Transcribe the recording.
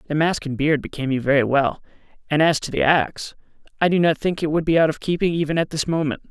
The mask and beard became you very well, and as to the axe, I do not think it would be out of keeping even at this moment.